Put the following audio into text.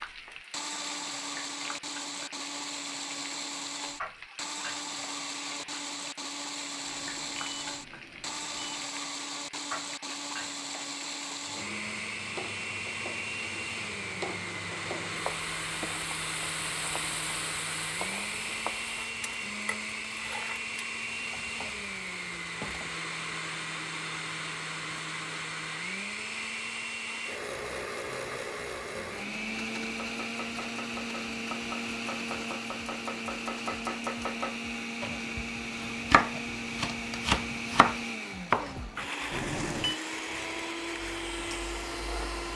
(no speech)